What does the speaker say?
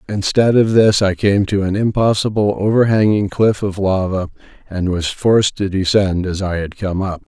Instead of this, I came to an impossible overhanging cliff of lava and was forced to descend as I had come up.